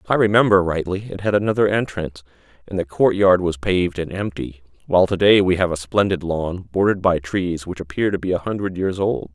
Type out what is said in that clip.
I remember rightly, it had another entrance, and the courtyard was paved and empty, while today we have a splendid lawn bordered by trees which appear to be 100 years old.